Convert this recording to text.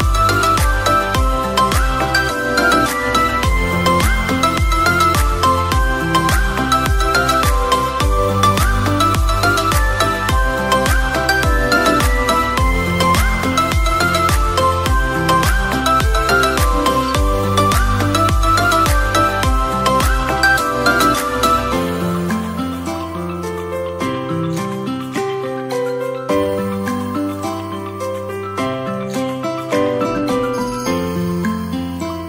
(no speech)